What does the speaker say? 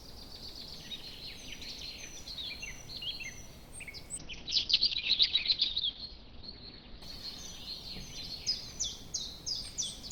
(no speech)